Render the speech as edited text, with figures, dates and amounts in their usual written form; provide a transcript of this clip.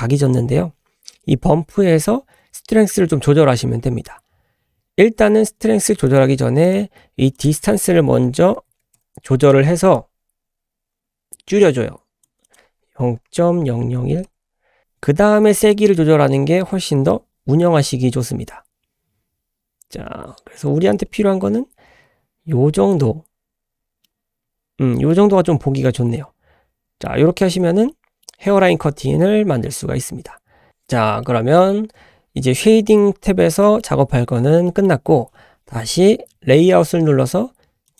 각이 졌는데요. 이 범프에서 스트렝스를 좀 조절하시면 됩니다. 일단은 스트렝스 조절하기 전에 이 디스턴스를 먼저 조절을 해서 줄여줘요. 0.001. 그 다음에 세기를 조절하는 게 훨씬 더 운영하시기 좋습니다. 자, 그래서 우리한테 필요한 거는 요 정도. 요 정도가 좀 보기가 좋네요. 자, 이렇게 하시면은 헤어라인 커튼을 만들 수가 있습니다. 자, 그러면 이제 쉐이딩 탭에서 작업할 거는 끝났고, 다시 레이아웃을 눌러서